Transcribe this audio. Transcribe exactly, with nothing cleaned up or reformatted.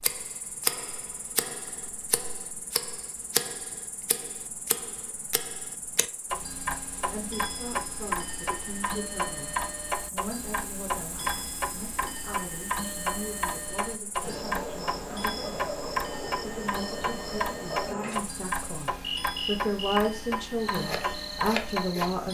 with their wives and children, after the law of